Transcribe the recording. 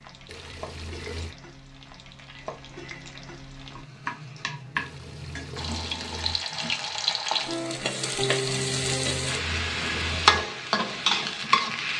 (no speech)